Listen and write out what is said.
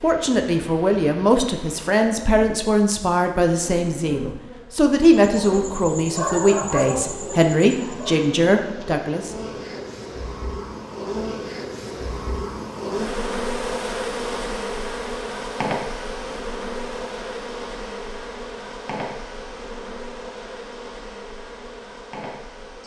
Fortunately for William, most of his friends' parents were inspired by the same zeal, so that he met his old cronies of the weekdays: Henry, Ginger, Douglas.